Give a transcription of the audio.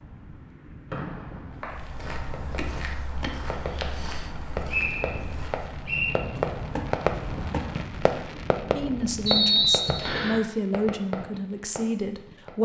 Keenness of interest no theologian could have exceeded